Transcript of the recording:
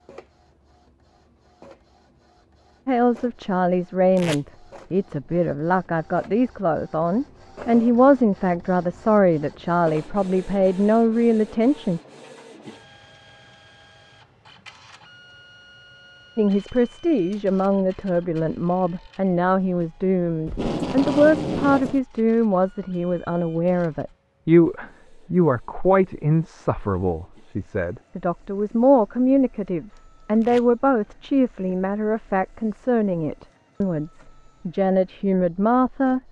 Tales of Charlie's Raiment. It's a bit of luck I've got these clothes on. And he was in fact rather sorry that Charlie probably paid no real attention. His prestige among the turbulent mob, and now he was doomed. And the worst part of his doom was that he was unaware of it. You are quite insufferable, she said. The doctor was more communicative, and they were both cheerfully matter-of-fact concerning it. Onwards, Janet humoured Martha,